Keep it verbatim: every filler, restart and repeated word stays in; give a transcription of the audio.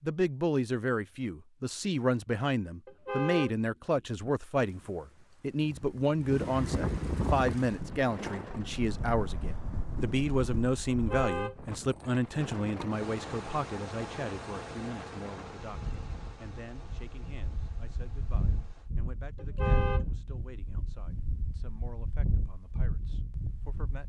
The big bullies are very few. The sea runs behind them. The maid in their clutch is worth fighting for. It needs but one good onset, five minutes gallantry, and she is ours again. The bead was of no seeming value, and slipped unintentionally into my waistcoat pocket as I chatted for a few minutes more with the doctor. And then, shaking hands, I said goodbye, and went back to the cab which was still waiting outside. Some moral effect upon the pirates. For from that